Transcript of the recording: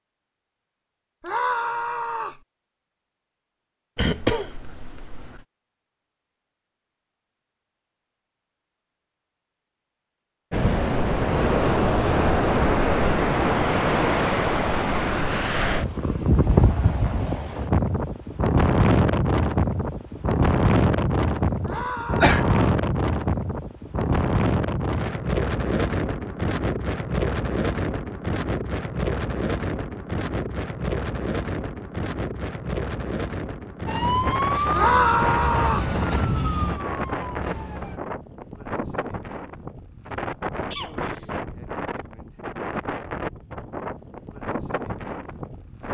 (no speech)